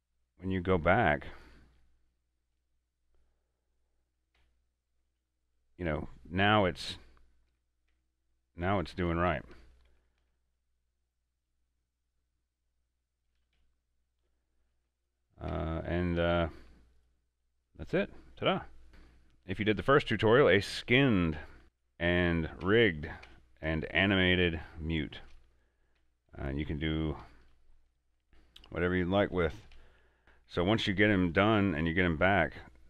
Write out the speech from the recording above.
when you go back, you know, now it's doing right. And that's it. Ta-da. If you did the first tutorial, a skinned and rigged and animated mute. You can do whatever you'd like with. So once you get him done and you get him back,